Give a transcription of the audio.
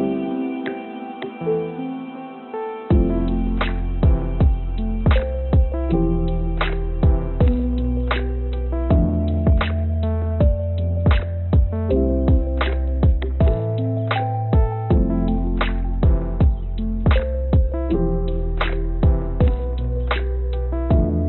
(no speech)